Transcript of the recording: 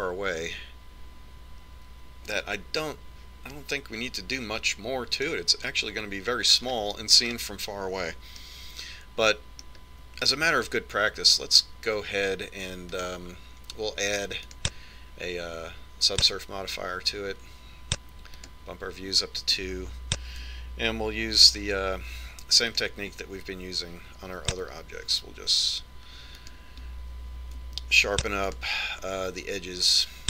away that I don't think we need to do much more to it. It's actually going to be very small and seen from far away. But as a matter of good practice, let's go ahead and we'll add a subsurf modifier to it. Bump our views up to 2, and we'll use the same technique that we've been using on our other objects. We'll just sharpen up the edges